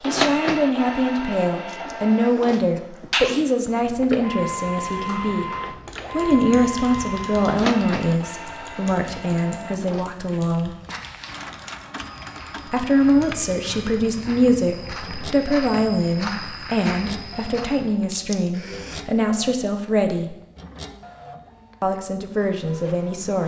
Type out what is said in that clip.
He's round and happy and pale, and no wonder, but he's as nice and interesting as he can be. "What an irresponsible girl Eleanor is," remarked Anne as they walked along. After a moment's search she produced the music, took up her violin, and, after tightening a string, announced herself ready. "Frolics and diversions of any sort,"